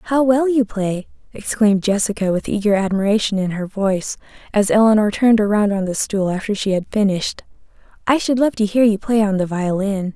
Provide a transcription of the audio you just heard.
"How well you play!" exclaimed Jessica with eager admiration in her voice, as Eleanor turned around on the stool after she had finished. "I should love to hear you play on the violin."